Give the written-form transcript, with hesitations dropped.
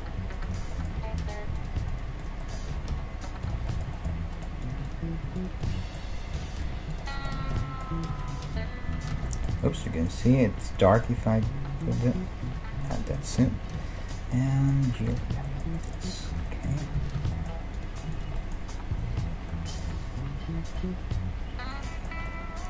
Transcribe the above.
Oops, you can see it's dark if I put it at that soon. And here we have this. Okay.